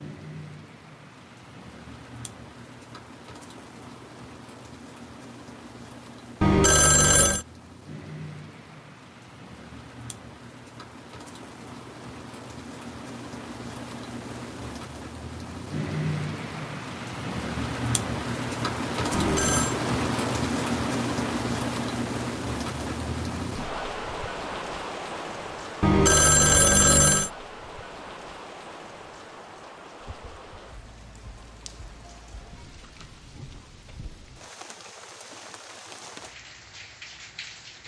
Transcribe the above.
(no speech)